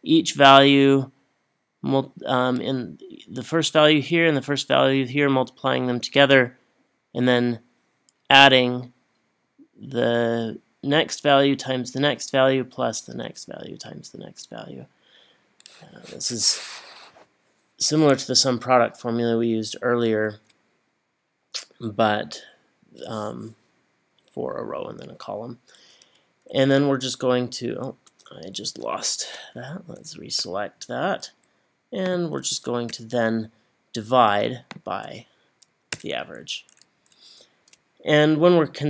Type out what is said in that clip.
each value in the first value here and the first value here, multiplying them together, and then adding the next value times the next value plus the next value times the next value. This is similar to the sum product formula we used earlier, but for a row and then a column. And then we're just going to, oh, I just lost that. Let's reselect that. And we're just going to then divide by the average. And when we're